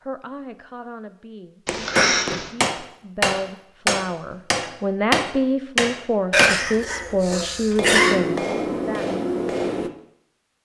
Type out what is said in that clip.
Her eye caught on a bee, a deep-belled flower. When that bee flew forth with his spoil, she was the